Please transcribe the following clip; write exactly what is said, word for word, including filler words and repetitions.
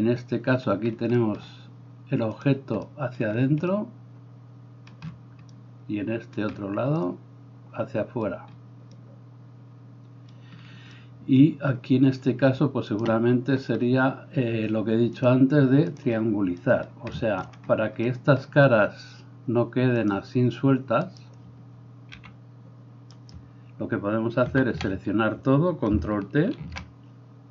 En este caso aquí tenemos el objeto hacia adentro y en este otro lado hacia afuera. Y aquí en este caso pues seguramente sería eh, lo que he dicho antes de triangulizar, o sea, para que estas caras no queden así sueltas, lo que podemos hacer es seleccionar todo, control T,